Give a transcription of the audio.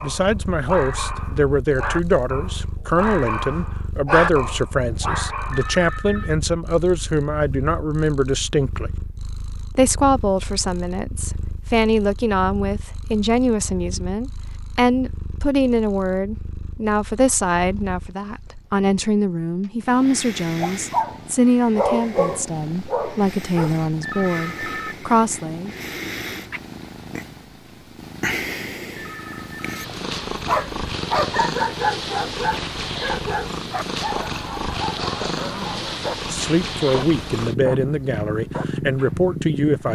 Besides my host, there were their 2 daughters, Colonel Linton, a brother of Sir Francis, the chaplain, and some others whom I do not remember distinctly. They squabbled for some minutes, Fanny looking on with ingenuous amusement, and putting in a word, now for this side, now for that. On entering the room, he found Mr. Jones sitting on the camp bedstead, like a tailor on his board, cross-legged. Sleep for a week in the bed in the gallery, and report to you if I